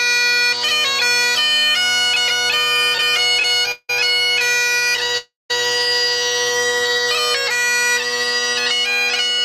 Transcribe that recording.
(no speech)